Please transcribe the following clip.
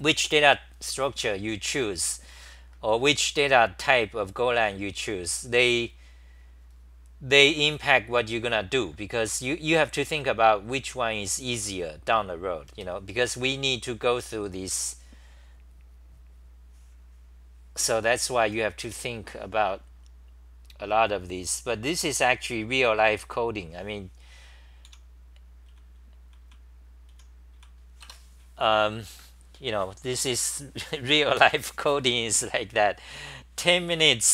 which data structure you choose or which data type of Golang you choose, they impact what you're gonna do, because you have to think about which one is easier down the road, because we need to go through this. So that's why you have to think about a lot of this. But this is actually real life coding. I mean, this is real life coding is like that. 10 minutes